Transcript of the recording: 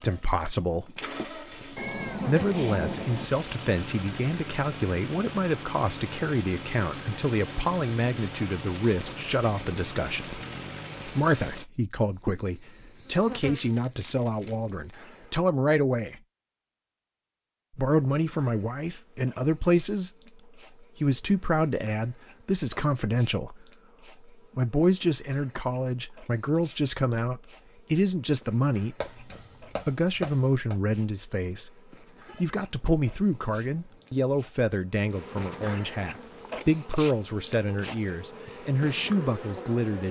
It's impossible. Nevertheless, in self-defense he began to calculate what it might have cost to carry the account until the appalling magnitude of the risk shut off the discussion. "Martha," he called quickly, "tell Casey not to sell out Waldron. Tell him right away." "Borrowed money from my wife and other places?" He was too proud to add, "This is confidential. My boys just entered college. My girls just come out. It isn't just the money." A gush of emotion reddened his face. "You've got to pull me through, Cargan." A yellow feather dangled from her orange hat. Big pearls were set in her ears, and her shoe buckles glittered